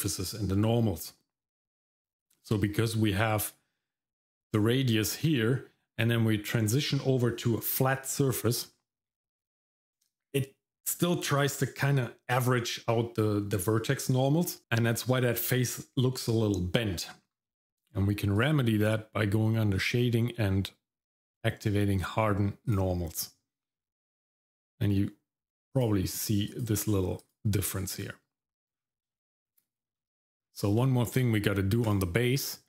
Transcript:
surfaces and the normals. So because we have the radius here, and then we transition over to a flat surface, it still tries to kind of average out the vertex normals. And that's why that face looks a little bent. And we can remedy that by going under shading and activating harden normals. And you probably see this little difference here. So one more thing we got to do on the base